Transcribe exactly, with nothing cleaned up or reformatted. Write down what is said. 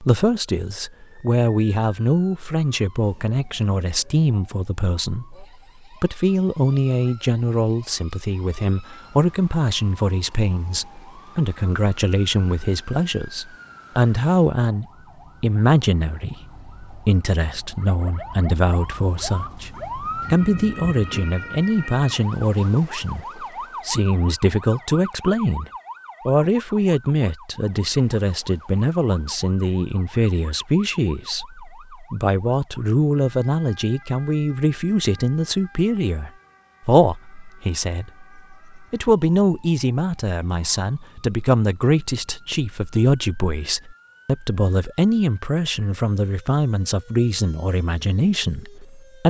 The first is where we have no friendship or connection or esteem for the person, but feel only a general sympathy with him, or a compassion for his pains, and a congratulation with his pleasures, and how an imaginary interest known and avowed for such can be the origin of any passion or emotion seems difficult to explain. Or if we admit a disinterested benevolence in the inferior species, by what rule of analogy can we refuse it in the superior? For, he said, it will be no easy matter, my son, to become the greatest chief of the Ojibways, susceptible of any impression from the refinements of reason or imagination,